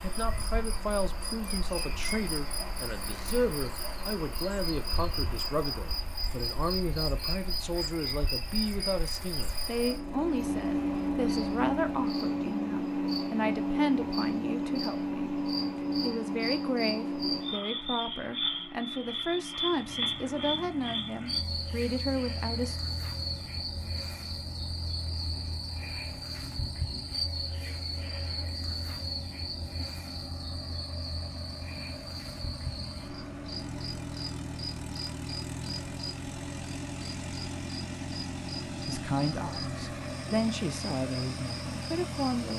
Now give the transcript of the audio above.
If not Private Files proved himself a traitor and a deserter, I would gladly have conquered this rugged earth. But an army without a private soldier is like a bee without a stinger. They only said, "This is rather awkward, you know, and I depend upon you to help me." He was very grave, very proper, and for the first time since Isabel had known him, greeted her without a... kind eyes. Then she saw there was nothing. Could have formed